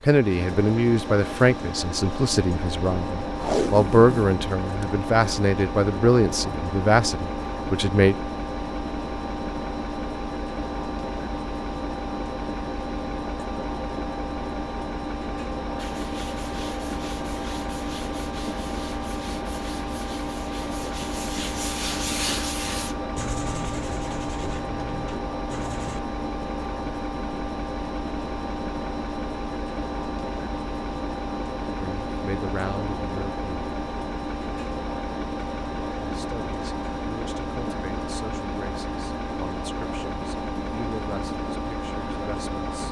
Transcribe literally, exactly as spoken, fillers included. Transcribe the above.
Kennedy had been amused by the frankness and simplicity of his rival, while Berger in turn had been fascinated by the brilliancy and vivacity which had made made the round of the European studies in which to cultivate the social graces on inscriptions, funeral vessels, pictures, vestments,